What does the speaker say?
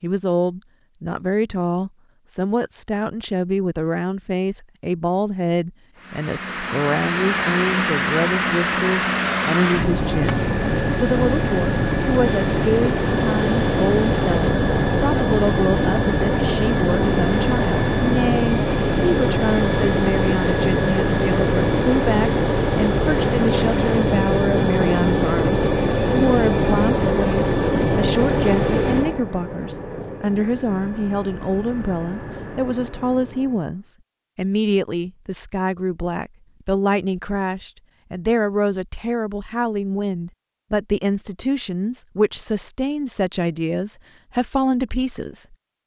He was old, not very tall, somewhat stout and chubby, with a round face, a bald head, and a scroungly fringe of reddish whiskers underneath his chin. So the little dwarf, who was a good, kind, old fellow, thought the little girl up as if she were his own child. "Nay," he returned, said Mariana gently, as the yellow-bird flew back and perched in the sheltering bower of Mariana's arms. He wore a blouse waist, a short jacket, and knickerbockers. Under his arm he held an old umbrella that was as tall as he was. Immediately the sky grew black, the lightning crashed, and there arose a terrible howling wind. But the institutions which sustained such ideas have fallen to pieces.